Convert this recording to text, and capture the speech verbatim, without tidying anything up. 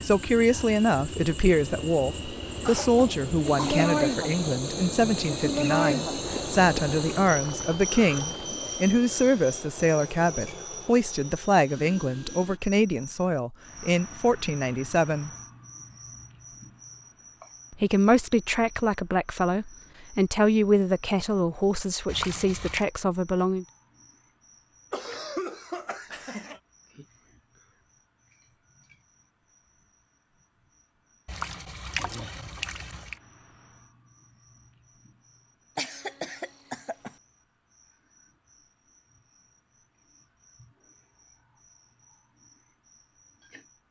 So curiously enough, it appears that Wolfe, the soldier who won Canada for England in seventeen fifty-nine, sat under the arms of the king, in whose service the sailor Cabot hoisted the flag of England over Canadian soil in fourteen ninety-seven. He can mostly track like a blackfellow, and tell you whether the cattle or horses which he sees the tracks of are belonging.